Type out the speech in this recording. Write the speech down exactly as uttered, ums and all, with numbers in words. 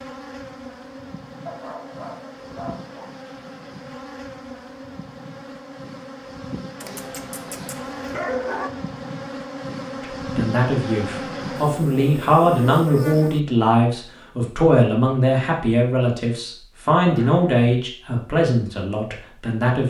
And that of youth, often lead hard and unrewarded lives of toil among their happier relatives, find in old age a pleasanter lot than that of